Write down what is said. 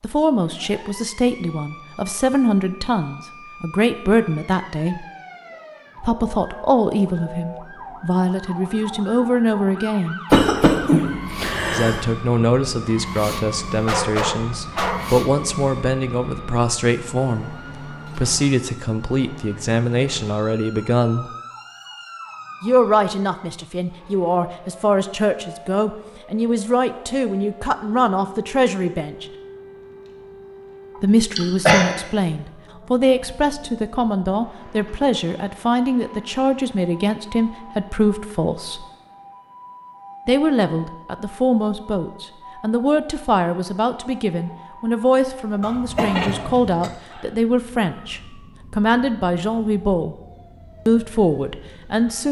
The foremost ship was a stately one of 700 tons, a great burden at that day. Papa thought all evil of him. Violet had refused him over and over again. Zeb took no notice of these grotesque demonstrations, but once more bending over the prostrate form, proceeded to complete the examination already begun. "You're right enough, Mr. Finn, you are, as far as churches go, and you was right too when you cut and run off the treasury bench." The mystery was soon explained, for they expressed to the Commandant their pleasure at finding that the charges made against him had proved false. They were levelled at the foremost boats, and the word to fire was about to be given when a voice from among the strangers called out that they were French, commanded by Jean Ribault, moved forward, and soon